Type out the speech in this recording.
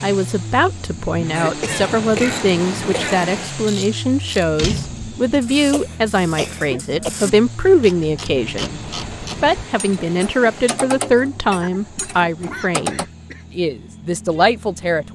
I was about to point out several other things which that explanation shows, with a view, as I might phrase it, of improving the occasion. But having been interrupted for the third time, I refrain. Is this delightful territory